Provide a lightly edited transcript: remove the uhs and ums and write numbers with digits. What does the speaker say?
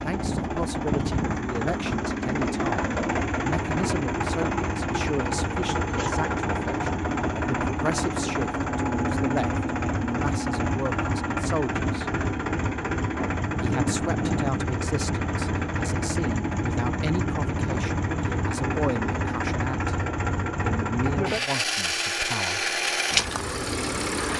Thanks to the possibility of re-elections at any time, the mechanism of the Soviets ensured a sufficiently exact reflection of the progressive shift towards the left in the masses of workers and soldiers. He had swept it out of existence, as it seemed, without any provocation, as a boy might crush an ant in the mere wantonness of power.